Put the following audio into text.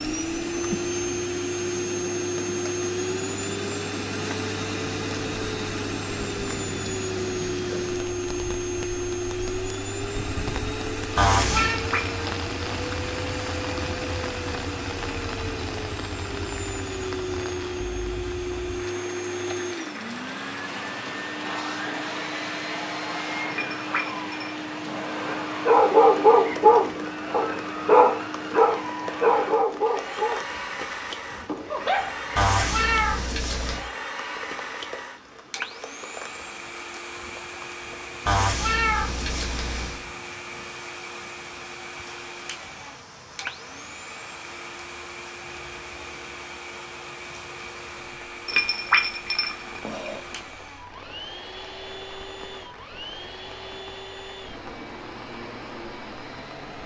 (no speech)